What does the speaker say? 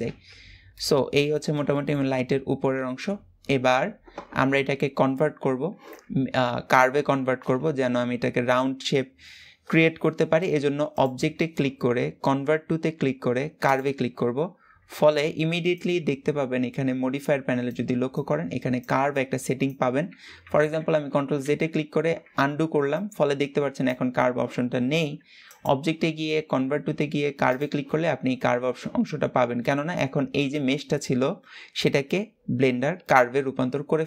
যায়। সো এই হচ্ছে মোটামুটি লাইটের উপরের অংশ। এবার আমরা এটাকে কনভার্ট করব, কার্ভে কনভার্ট করব, যেন আমি এটাকে রাউন্ড শেপ ক্রিয়েট করতে পারি। এজন্য অবজেক্টে ক্লিক করে কনভার্ট টুতে ক্লিক করে কার্ভে ক্লিক করব। ফলে ইমিডিয়েটলি দেখতে পাবেন এখানে মডিফায়ার প্যানেলে যদি লক্ষ্য করেন এখানে কার্ভ একটা সেটিং পাবেন। ফর এক্সাম্পল আমি কন্ট্রোল জেডে ক্লিক করে আনডু করলাম, ফলে দেখতে পাচ্ছেন এখন কার্ভ অপশনটা নেই। অবজেক্টে গিয়ে কনভার্ট টুতে গিয়ে কার্ভে ক্লিক করলে আপনি কার্ভ অংশটা পাবেন, কেননা এখন এই যে মেশটা ছিল সেটাকে ব্লেন্ডার কার্ভে রূপান্তর করে